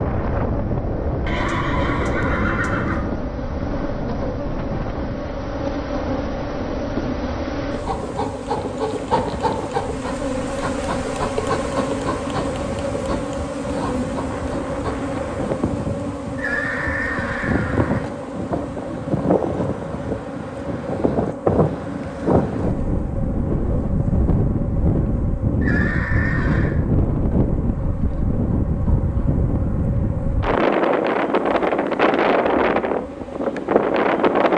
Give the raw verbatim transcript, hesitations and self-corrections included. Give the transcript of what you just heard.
(no speech)